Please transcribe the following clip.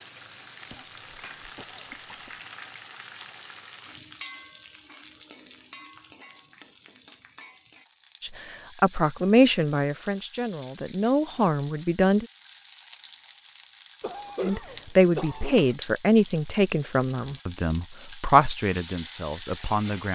A proclamation by a French general that no harm would be done, and they would be paid for anything taken from them. Of them prostrated themselves upon the ground.